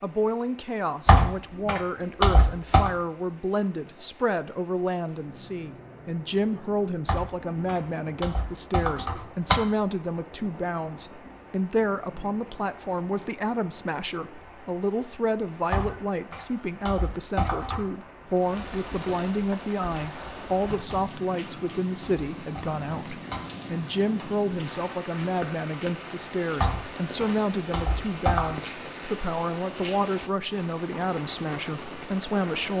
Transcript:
A boiling chaos in which water and earth and fire were blended, spread over land and sea. And Jim hurled himself like a madman against the stairs, and surmounted them with 2 bounds. And there, upon the platform, was the Atom Smasher, a little thread of violet light seeping out of the central tube. For, with the blinding of the eye, all the soft lights within the city had gone out. And Jim hurled himself like a madman against the stairs, and surmounted them with 2 bounds, the power and let the waters rush in over the Atom Smasher, and swam ashore.